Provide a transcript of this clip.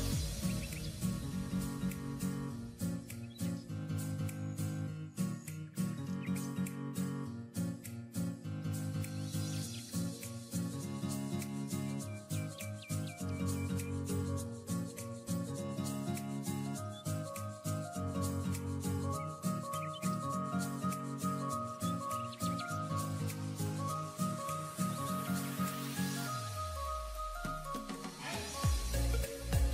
(no speech)